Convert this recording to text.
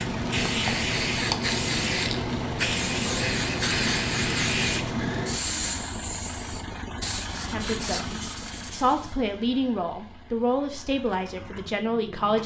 Temperature. Salts play a leading role. The role of stabilizer for the general ecology